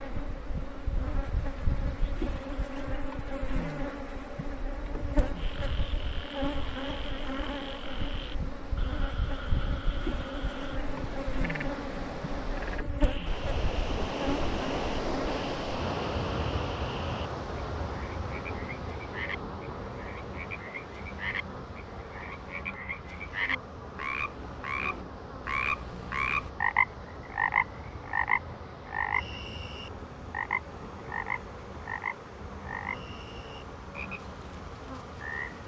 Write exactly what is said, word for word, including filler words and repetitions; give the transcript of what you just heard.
(no speech)